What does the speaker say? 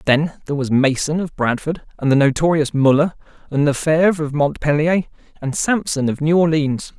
Then there was Mason of Bradford, and the notorious Muller, and Lefebvre of Montpellier, and Sampson of New Orleans.